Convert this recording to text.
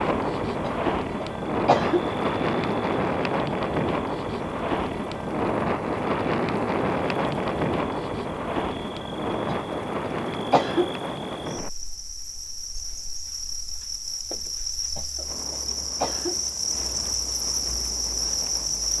(no speech)